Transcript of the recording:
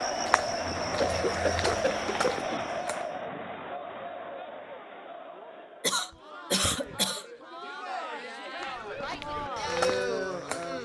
(no speech)